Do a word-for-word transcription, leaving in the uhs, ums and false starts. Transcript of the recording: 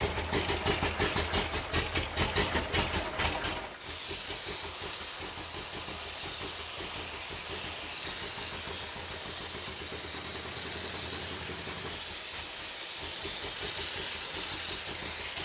(no speech)